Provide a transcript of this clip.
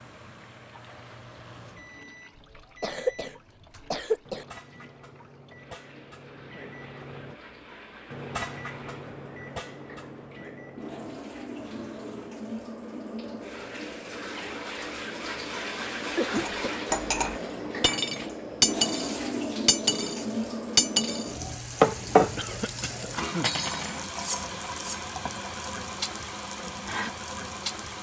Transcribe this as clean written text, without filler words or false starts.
(no speech)